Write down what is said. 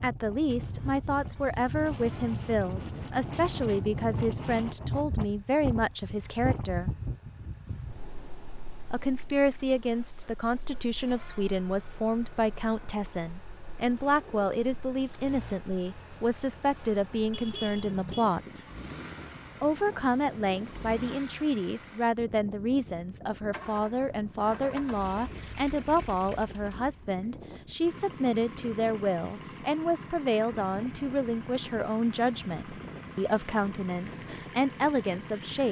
At the least, my thoughts were ever with him filled, especially because his friend told me very much of his character. A conspiracy against the Constitution of Sweden was formed by Count Tessin, and Blackwell, it is believed innocently, was suspected of being concerned in the plot. Overcome at length by the entreaties rather than the reasons of her father and father-in-law, and above all of her husband, she submitted to their will, and was prevailed on to relinquish her own judgment of countenance and elegance of shape